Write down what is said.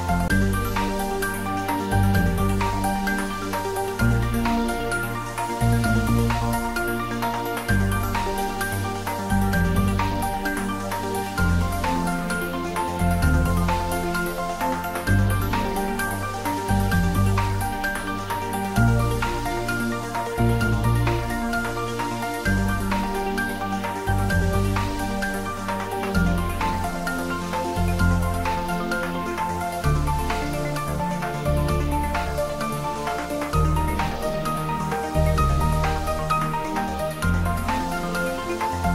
(no speech)